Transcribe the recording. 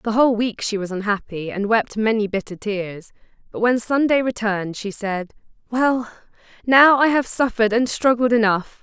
The whole week she was unhappy and wept many bitter tears, but when Sunday returned she said, "Well, now I have suffered and struggled enough.